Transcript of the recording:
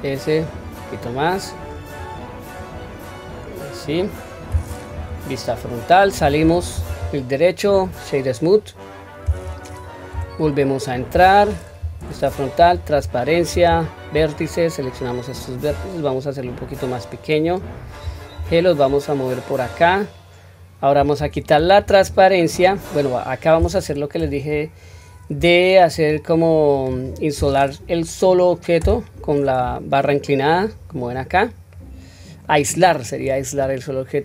Ese, un poquito más. Así. Vista frontal, salimos el derecho, Shade Smooth. Volvemos a entrar. Vista frontal, transparencia, vértices, seleccionamos estos vértices, vamos a hacerlo un poquito más pequeño. Los vamos a mover por acá. Ahora vamos a quitar la transparencia. Bueno, acá vamos a hacer lo que les dije de hacer como insolar el solo objeto con la barra inclinada, como ven acá. Aislar, sería aislar el solo objeto.